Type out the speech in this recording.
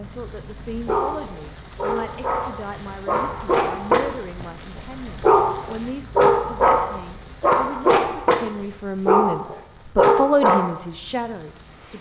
I thought that the fiend followed me and might expedite my releasement by murdering my companion. When these thoughts possessed me, I would not quit Henry for a moment, but followed him as his shadow,